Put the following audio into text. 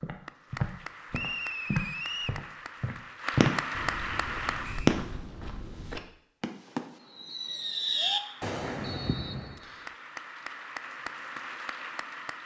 (no speech)